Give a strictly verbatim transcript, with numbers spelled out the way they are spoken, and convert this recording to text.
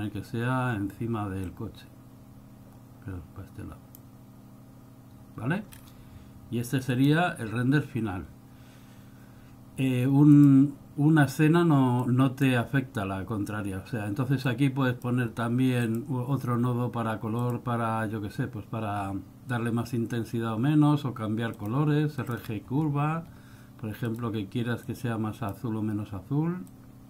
Que sea encima del coche, pero para este lado, ¿vale? Y este sería el render final. Eh, un, una escena no, no te afecta a la contraria, o sea, entonces aquí puedes poner también otro nodo para color, para yo que sé, pues para darle más intensidad o menos, o cambiar colores, R G curva, por ejemplo, que quieras que sea más azul o menos azul,